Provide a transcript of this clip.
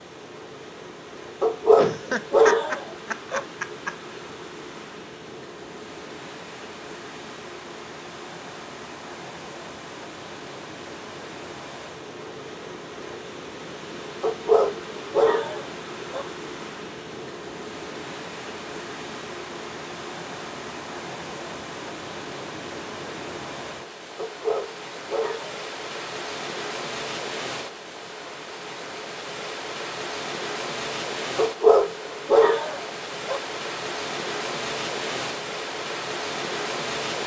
(no speech)